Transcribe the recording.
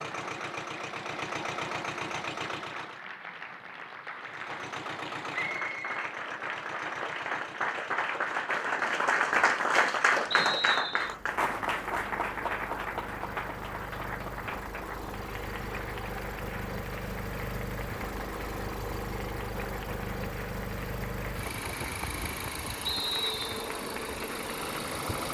(no speech)